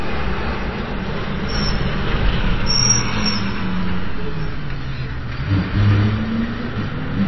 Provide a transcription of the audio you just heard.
(no speech)